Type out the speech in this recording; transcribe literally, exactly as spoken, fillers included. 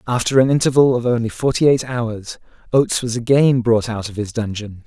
After an interval of only forty-eight hours, Oates was again brought out of his dungeon.